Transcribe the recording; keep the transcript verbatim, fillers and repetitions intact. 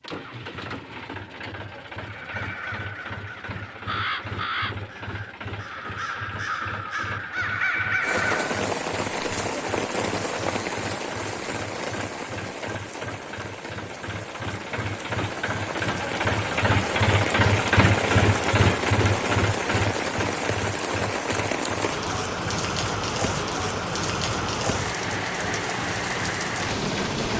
(no speech)